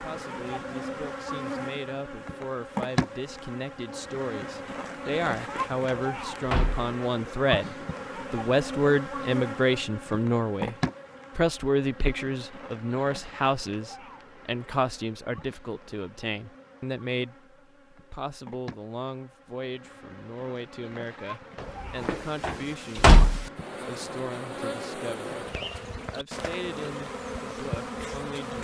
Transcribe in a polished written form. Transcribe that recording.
Possibly, this book seems made up of 4 or 5 disconnected stories. They are, however, strung upon one thread: the westward emigration from Norway. Trustworthy pictures of Norse houses and costumes are difficult to obtain. And that made possible the long voyage from Norway to America and the contribution of Storm to discovery. I've stated in the book only